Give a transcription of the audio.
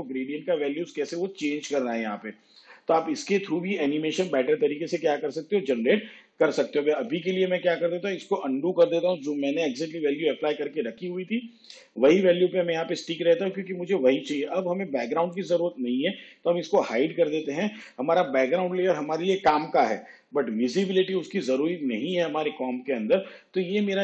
Gradient का values कैसे वो चेंज कर रहा है यहाँ पे। तो आप इसके थ्रू भी एनिमेशन बेटर तरीके से क्या कर सकते हो, जनरेट कर सकते हो। अभी के लिए मैं क्या कर देता हूँ, इसको अंडू कर देता हूँ। जो मैंने एक्जेक्टली वैल्यू अप्लाई करके रखी हुई थी वही वैल्यू पे मैं यहाँ पे स्टिक रहता हूँ, क्योंकि मुझे वही चाहिए। अब हमें बैकग्राउंड की जरूरत नहीं है, तो हम इसको हाइड कर देते हैं। हमारा बैकग्राउंड लेयर हमारे लिए काम का है, बट विजिबिलिटी उसकी जरूरी नहीं है हमारे कॉम्प के अंदर। तो ये मेरा